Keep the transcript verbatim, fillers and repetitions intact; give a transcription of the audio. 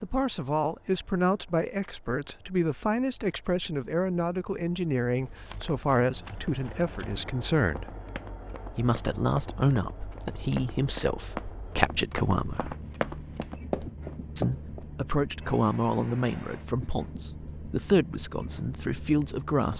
The Parseval is pronounced by experts to be the finest expression of aeronautical engineering so far as Teuton effort is concerned. He must at last own up that he himself captured Coamo. Approached Coamo along the main road from Ponce, the third Wisconsin, through fields of grass